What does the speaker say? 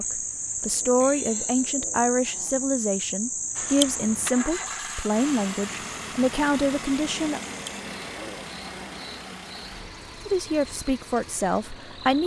The story of ancient Irish civilization gives in simple, plain language an account of a condition. It is here to speak for itself. I need